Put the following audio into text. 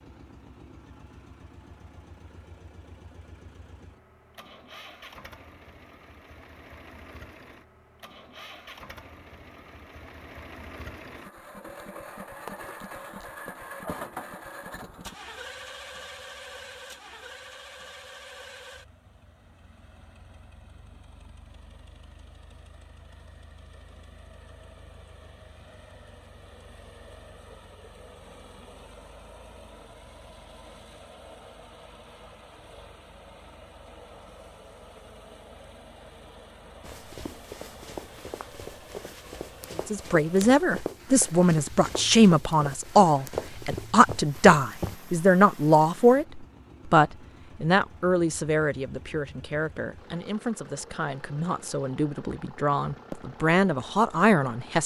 As brave as ever. This woman has brought shame upon us all, and ought to die. Is there not law for it? But, in that early severity of the Puritan character, an inference of this kind could not so indubitably be drawn. The brand of a hot iron on Hester